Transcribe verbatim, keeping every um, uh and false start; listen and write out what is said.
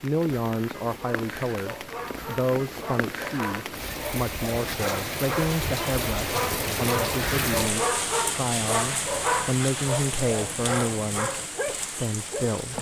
Mill yarns are highly colored, those spun at sea much more so, breaking the hairbrush on his disobedience, try on, and making him pay for a new one, stand still.